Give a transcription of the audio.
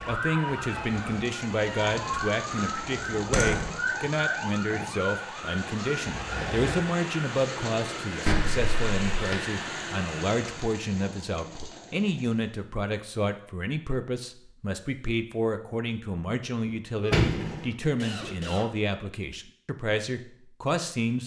A thing which has been conditioned by God to act in a particular way cannot render itself unconditioned. There is a margin above cost to the successful enterpriser on a large portion of its output. Any unit of product sought for any purpose must be paid for according to a marginal utility determined in all the application. Enterpriser cost seems